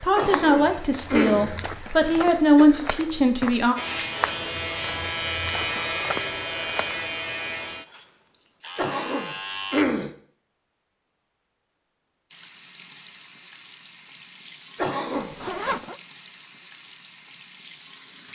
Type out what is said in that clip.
Todd did not like to steal, but he had no one to teach him to be honest.